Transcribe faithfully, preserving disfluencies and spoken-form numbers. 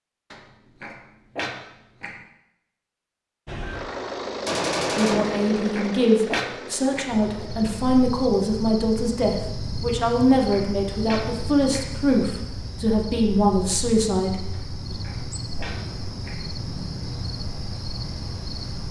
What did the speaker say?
With what aid we can give, search out and find the cause of my daughter's death, which I will never admit without the fullest proof to have been one of suicide.